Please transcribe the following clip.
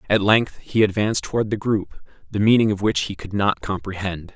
At length he advanced toward the group, the meaning of which he could not comprehend.